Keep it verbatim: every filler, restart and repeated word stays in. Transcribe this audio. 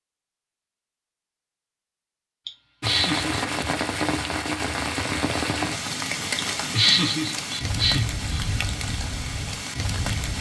(no speech)